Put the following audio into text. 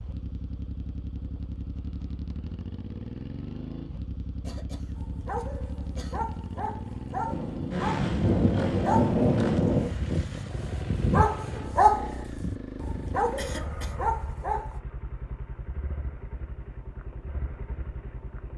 (no speech)